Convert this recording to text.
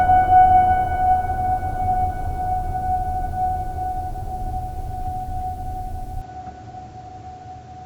(no speech)